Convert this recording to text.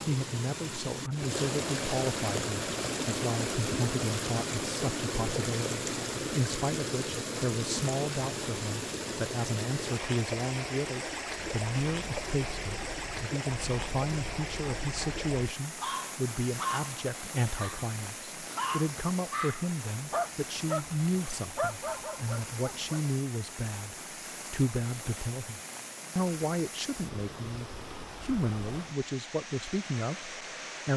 He had never so unreservedly qualified me as why I contented and thought of such a possibility, in spite of which there was small doubt for him that as an answer to his long riddle, the mere effacement of even so fine a feature of his situation would be an abject anticlimax. It had come up for him then that she knew something, and that what she knew was bad, too bad to tell him. Now why it shouldn't make me human, which is what we're speaking of,